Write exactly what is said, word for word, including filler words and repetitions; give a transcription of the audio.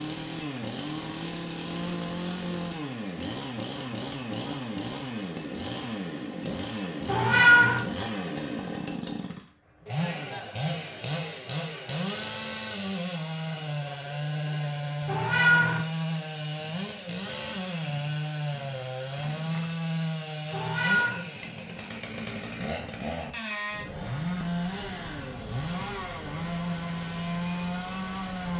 (no speech)